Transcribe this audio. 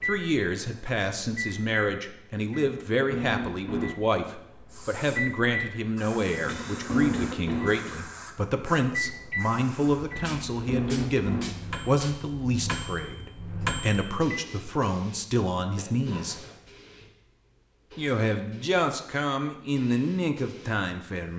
3 years had passed since his marriage, and he lived very happily with his wife. But heaven granted him no heir, which grieved the king greatly. But the prince, mindful of the counsel he had been given, wasn't the least afraid, and approached the throne still on his knees. "You have just come in the nick of time, fair